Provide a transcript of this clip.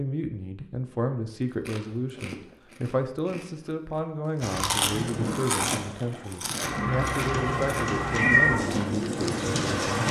They mutinied and formed a secret resolution. If I still insisted upon going on to raise a disturbance in the country, and after they respected it for